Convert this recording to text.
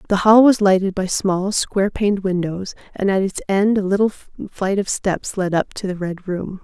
The hall was lighted by small, square-paned windows, and at its end a little flight of steps led up to the red room.